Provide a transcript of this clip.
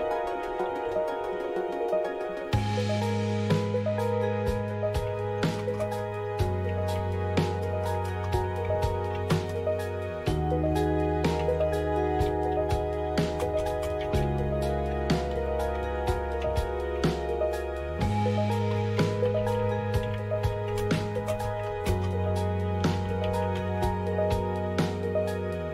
(no speech)